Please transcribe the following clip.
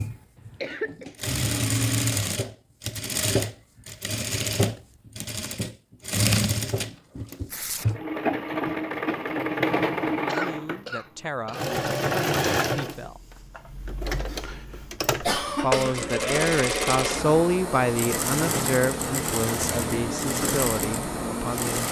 That Terra befell. Follows that error is caused solely by the unobserved influence of the sensibility upon the